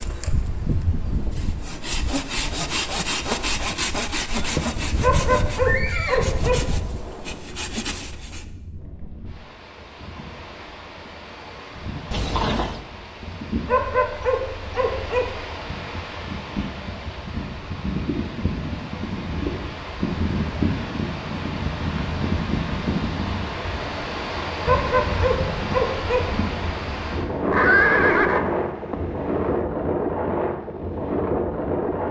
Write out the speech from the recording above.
(no speech)